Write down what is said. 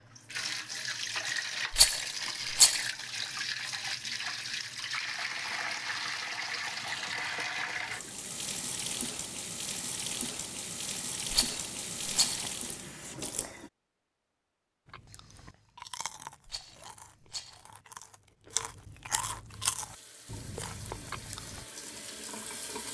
(no speech)